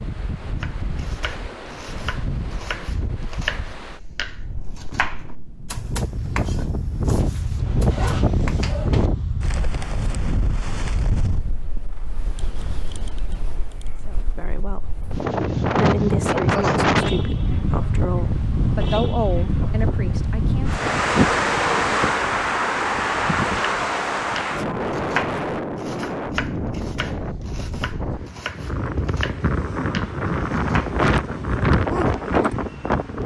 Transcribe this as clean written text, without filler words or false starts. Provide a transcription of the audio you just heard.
Very well. And in this series, not so stupid after all. But though old and a priest, I can't.